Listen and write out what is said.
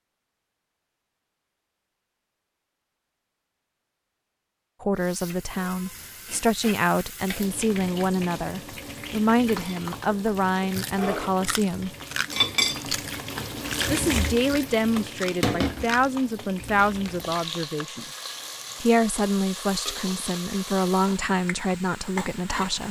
quarters of the town, stretching out and concealing one another, reminded him of the Rhine and the Colosseum. This is daily demonstrated by thousands upon thousands of observations. Pierre suddenly flushed crimson and for a long time tried not to look at Natasha.